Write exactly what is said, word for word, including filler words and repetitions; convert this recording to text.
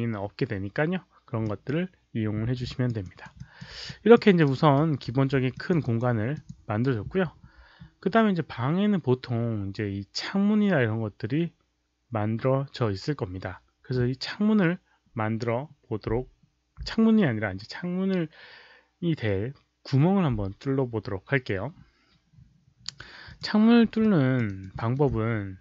얻게 되니까요. 그런 것들을 이용을 해주시면 됩니다. 이렇게 이제 우선 기본적인 큰 공간을 만들어줬고요. 그 다음에 이제 방에는 보통 이제 이 창문이나 이런 것들이 만들어져 있을 겁니다. 그래서 이 창문을 만들어 보도록, 창문이 아니라 이제 창문을 이 될 구멍을 한번 뚫어 보도록 할게요. 창문을 뚫는 방법은